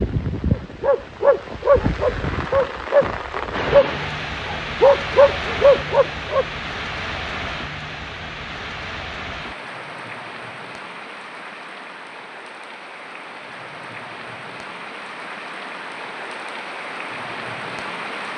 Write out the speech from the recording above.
(no speech)